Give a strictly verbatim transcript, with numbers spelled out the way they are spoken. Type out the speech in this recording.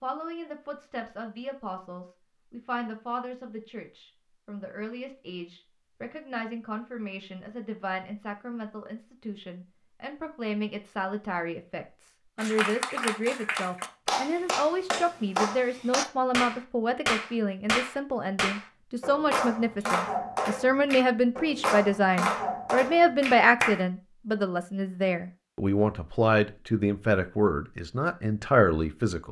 Following in the footsteps of the apostles, we find the fathers of the Church, from the earliest age, recognizing confirmation as a divine and sacramental institution and proclaiming its salutary effects. Under this is the grave itself, and it has always struck me that there is no small amount of poetical feeling in this simple ending to so much magnificence. The sermon may have been preached by design, or it may have been by accident, but the lesson is there. We want applied to the emphatic word is not entirely physical.